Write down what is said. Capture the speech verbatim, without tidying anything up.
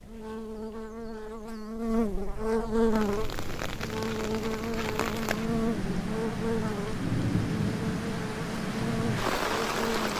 (no speech)